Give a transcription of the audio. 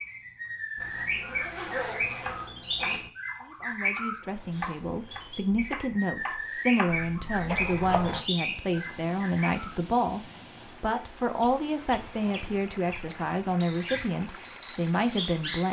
On Reggie's dressing table, significant notes, similar in tone to the one which he had placed there on the night of the ball, but for all the effect they appeared to exercise on their recipient, they might have been blank.